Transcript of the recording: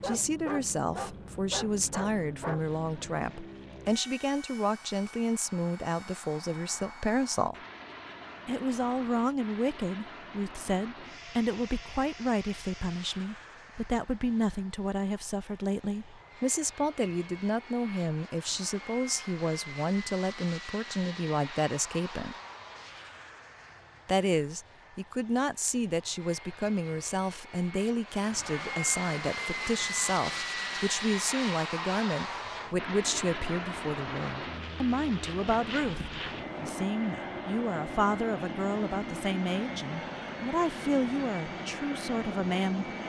She seated herself, for she was tired from her long tramp, and she began to rock gently and smooth out the folds of her silk parasol. "It was all wrong and wicked," Ruth said, "and it will be quite right if they punish me. But that would be nothing to what I have suffered lately." Mrs. Pontellier did not know him if she supposed he was one to let an opportunity like that escape him. That is, he could not see that she was becoming herself and daily casted aside that fictitious self which we assume like a garment with which to appear before the world. "Mine too about Ruth. Seeing that you are a father of a girl about the same age, and what I feel you are a true sort of a man